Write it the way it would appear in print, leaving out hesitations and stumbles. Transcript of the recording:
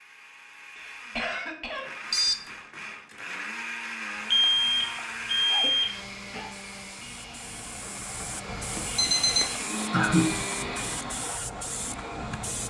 (no speech)